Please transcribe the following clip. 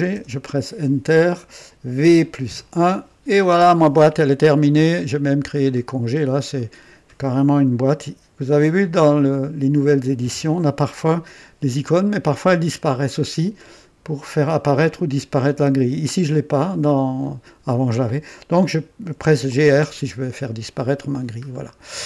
Je presse Enter, V plus 1, et voilà, ma boîte, elle est terminée. J'ai même créé des congés, là, c'est carrément une boîte. Vous avez vu, dans les nouvelles éditions, on a parfois des icônes, mais parfois elles disparaissent aussi pour faire apparaître ou disparaître la grille. Ici, je ne l'ai pas, avant je l'avais. Donc, je presse GR si je veux faire disparaître ma grille, voilà.